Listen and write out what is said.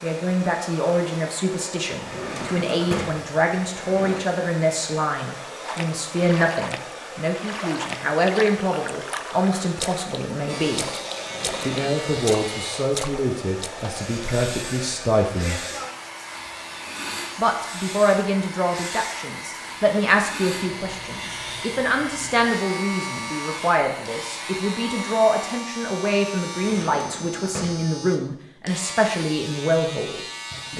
We are going back to the origin of superstition, to an age when dragons tore each other in their slime. We must fear nothing. No conclusion, however improbable, almost impossible it may be. The air of the walls was so polluted as to be perfectly stifling. But, before I begin to draw deductions, let me ask you a few questions. If an understandable reason be required for this, it would be to draw attention away from the green lights which were seen in the room, and especially in the well hole.